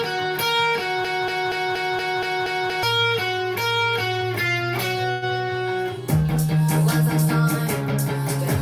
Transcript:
(no speech)